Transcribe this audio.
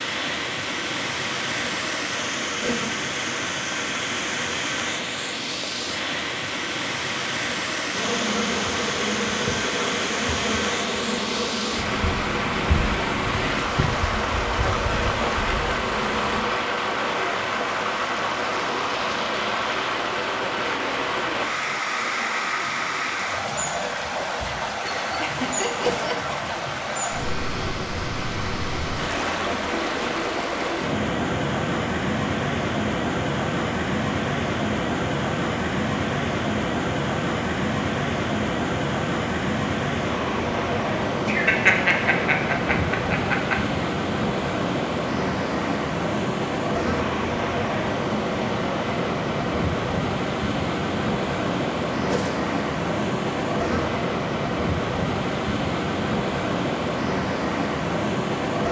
(no speech)